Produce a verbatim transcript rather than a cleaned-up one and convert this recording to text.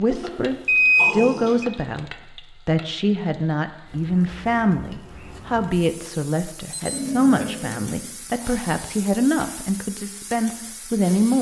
Whisper still goes about that she had not even family, howbeit Sir Leicester had so much family that perhaps he had enough and could dispense with any more.